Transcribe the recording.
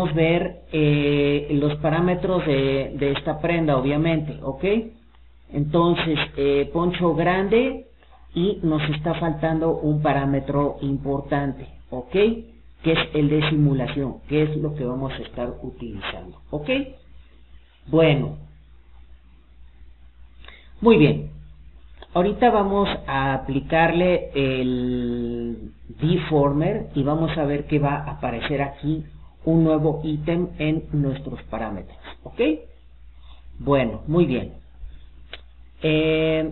ver los parámetros de esta prenda, obviamente, ¿ok? Entonces, poncho grande y nos está faltando un parámetro importante, ¿ok? Que es el de simulación, que es lo que vamos a estar utilizando, ¿ok? Bueno, muy bien. Ahorita vamos a aplicarle el deformer y vamos a ver que va a aparecer aquí un nuevo ítem en nuestros parámetros, ¿ok? Bueno, muy bien.